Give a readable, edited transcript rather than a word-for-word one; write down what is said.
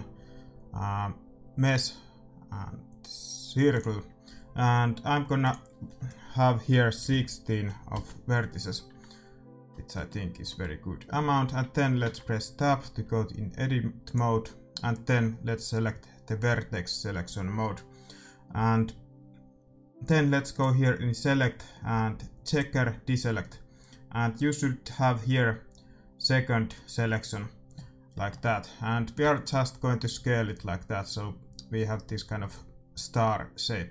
mesh and circle, and I'm gonna have here 16 of vertices, which I think is very good amount. And then let's press tab to go in edit mode, and then let's select the vertex selection mode, and then let's go here in select and checker deselect, and you should have here second selection like that, and we are just going to scale it like that, so we have this kind of star shape.